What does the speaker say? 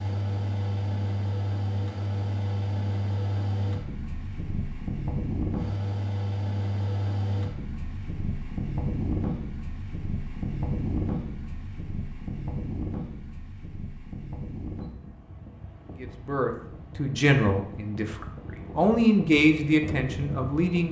Gives birth to general indifference. Only engage the attention of leading